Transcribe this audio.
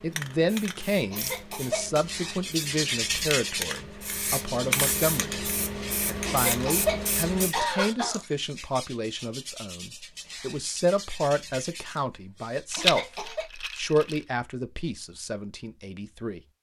It then became, in a subsequent division of territory, a part of Montgomery. Finally, having obtained a sufficient population of its own, it was set apart as a county by itself shortly after the peace of 1783.